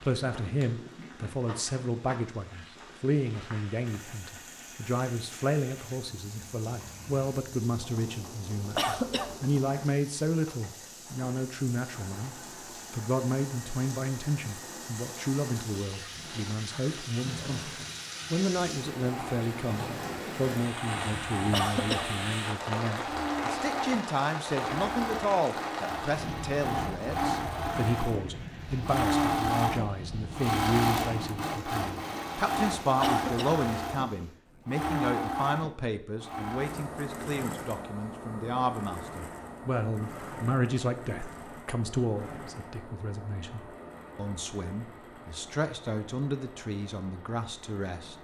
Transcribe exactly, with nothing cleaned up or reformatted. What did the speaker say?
Close after him, there followed several baggage wagons, fleeing at an ungainly canter, the drivers flailing at the horses as if for life. Well, but good Master Richard, resumed Matthew, and ye like maids so little, ye are no true natural man, for God made them twain by intention, and brought true love into the world, to be man's hope and woman's comfort. When the night was at length fairly come, Throgmorton was led to a room overlooking an angle of the night. Stitching time says nothing at all at present tailor's rates. Then he paused, embarrassed by the large eyes and the thin, weary face of his companion. Captain Spark was below in his cabin, making out the final papers and waiting for his clearance documents from the harbour master. Well, marriage is like death. Comes to all, said Dick with resignation. On swim, is stretched out under the trees on the grass to rest.